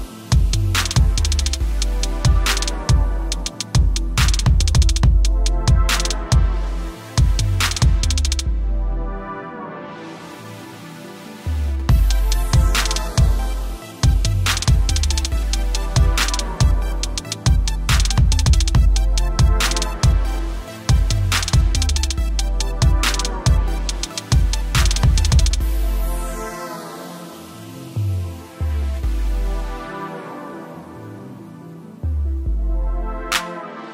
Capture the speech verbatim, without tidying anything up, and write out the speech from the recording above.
(no speech)